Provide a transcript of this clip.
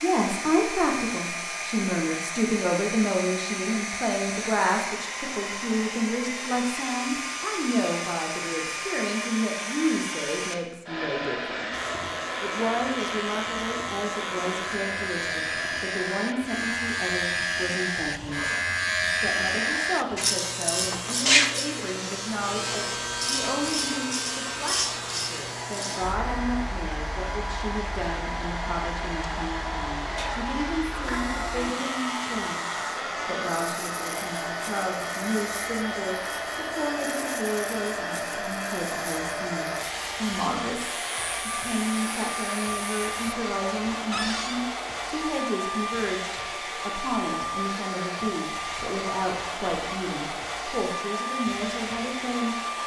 Yes, I'm practical, she murmured, stooping over the mowing machine and playing with the grass which trickled through her fingers like sand. I know positive experience, and yet you say it makes no difference. It was as remarkable as it was characteristic that the one sentence he uttered was in Benton's. Stepmother herself had said so, and even Miss Avery had acknowledged that she only used the flat that God had not made what would she have done in the poverty of coming home. She could even see the fading change that Ralph was looking at Charles' new springboard before the door goes up and takes place in Margaret. His pain sat down near her, improvising emotion. Two hedges converged upon it in the form of a bee, but without quite meeting. Poultries, remorse, or what it been.